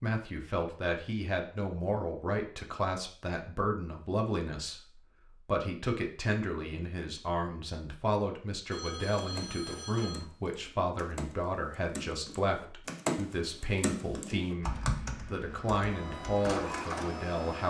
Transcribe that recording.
Matthew felt that he had no moral right to clasp that burden of loveliness, but he took it tenderly in his arms and followed Mr. Waddell into the room which father and daughter had just left. To this painful theme, the decline and fall of the Waddell house